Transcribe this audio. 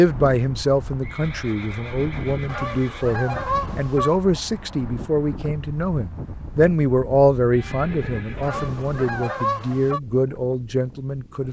lived by himself in the country with an old woman to do for him, and was over 60 before we came to know him. Then we were all very fond of him, and often wondered what the dear, good old gentleman could